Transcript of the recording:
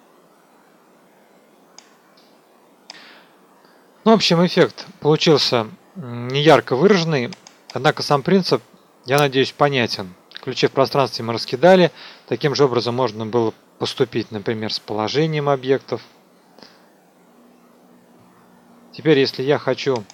Ну, в общем, эффект получился не ярко выраженный, однако сам принцип, я надеюсь, понятен. Ключи в пространстве мы раскидали. Таким же образом можно было поступить, например, с положением объектов. Теперь, если я хочу